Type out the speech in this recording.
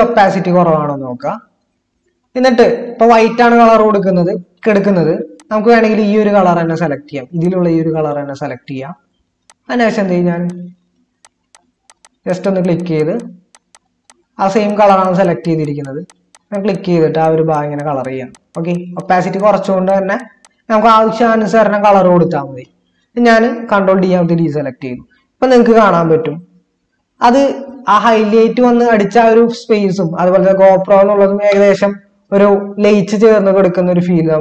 Opacity കുറവാണോ നോക്കാം. എന്നിട്ട് ഇപ്പൊ വൈറ്റ് ആണ് കളർ എടുക്കുന്നത് നമുക്ക് വേണമെങ്കിൽ ഈ ഒരു കളർ തന്നെ സെലക്ട് ചെയ്യാം, ഇതിലുള്ള ഈ ഒരു കളർ തന്നെ സെലക്ട് ചെയ്യാം. അതിനുശേഷം എന്ത് ചെയ്യും, ഞാൻ ജസ്റ്റ് ഒന്ന് ക്ലിക്ക് ചെയ്ത് ആ സെയിം കളറാണ് സെലക്ട് ചെയ്തിരിക്കുന്നത്, ഞാൻ ക്ലിക്ക് ചെയ്തിട്ട് ആ ഒരു ഭാഗം ഇങ്ങനെ കളർ ചെയ്യാം. ഓക്കെ, ഒപ്പാസിറ്റി കുറച്ചുകൊണ്ട് തന്നെ നമുക്ക് ആവശ്യാനുസരണം കളർ കൊടുത്താൽ മതി. ഞാൻ Ctrl+D ഡീസെലക്ട് ചെയ്തു. ഇപ്പൊ നിങ്ങൾക്ക് കാണാൻ പറ്റും അത് ആ ഹൈലൈറ്റ് വന്ന് അടിച്ച ഒരു സ്പേസും അതുപോലെ ഗോപ്രോ എന്നുള്ളതും ഏകദേശം ഒരു ലയിച്ച് ചേർന്ന് കൊടുക്കുന്ന ഒരു ഫീൽ